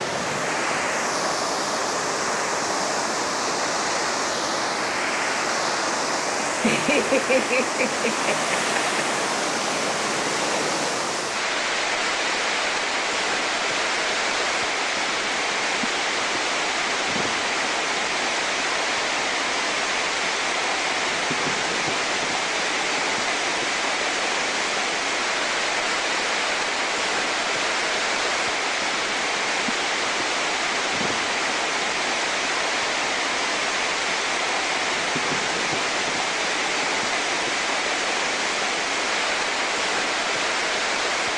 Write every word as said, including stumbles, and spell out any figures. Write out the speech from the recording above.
(no speech)